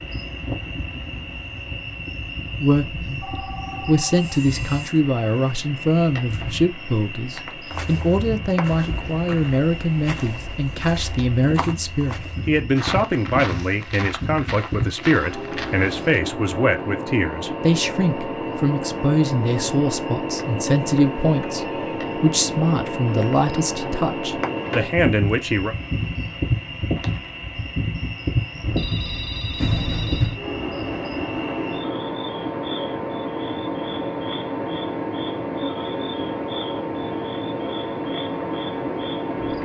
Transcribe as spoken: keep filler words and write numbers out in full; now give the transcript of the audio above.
were, were sent to this country by a Russian firm of shipbuilders in order that they might acquire American methods and catch the American spirit. He had been sobbing violently in his conflict with the spirit, and his face was wet with tears. They shrink from exposing their sore spots and sensitive points, which smart from the lightest touch. The hand in which he ru-